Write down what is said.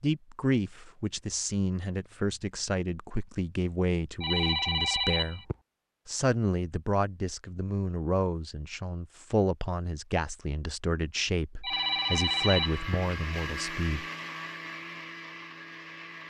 Deep grief, which this scene had at first excited, quickly gave way to rage and despair. Suddenly the broad disk of the moon arose and shone full upon his ghastly and distorted shape as he fled with more than mortal speed.